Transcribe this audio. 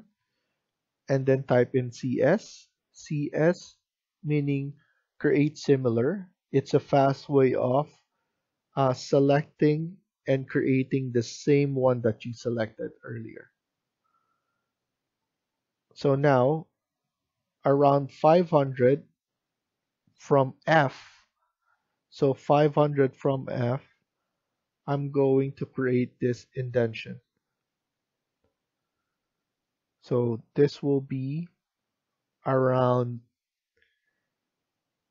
and then type in CS. CS meaning create similar. It's a fast way of selecting and creating the same one that you selected earlier. So now around 500 from F, so 500 from F, I'm going to create this indentation. So this will be around